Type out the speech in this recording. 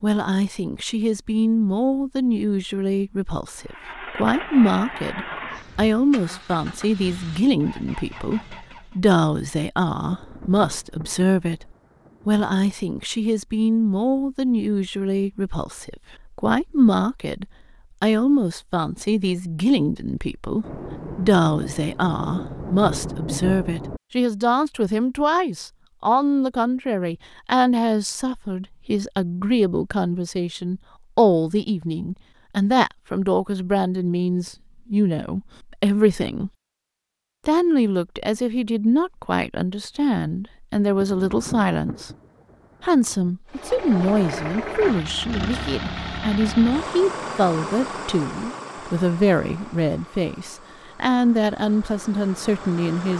Well, I think she has been more than usually repulsive. Quite marked. I almost fancy these Gillingden people, dull as they are, must observe it. Well, I think she has been more than usually repulsive. Quite marked. I almost fancy these Gillingden people, dull as they are, must observe it. She has danced with him twice, on the contrary, and has suffered his agreeable conversation all the evening, and that from Dorcas Brandon means, you know, everything. Stanley looked as if he did not quite understand, and there was a little silence. Handsome, but so noisy and foolish and wicked, and is not he vulgar too? With a very red face, and that unpleasant uncertainty in his